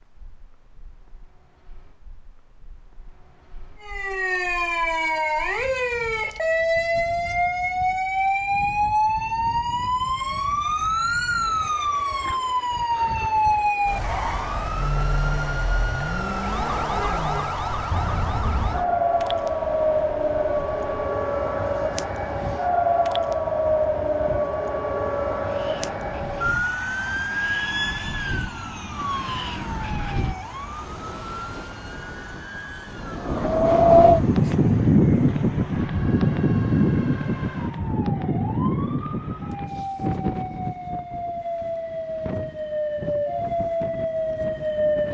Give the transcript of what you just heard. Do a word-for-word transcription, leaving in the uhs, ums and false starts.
(no speech)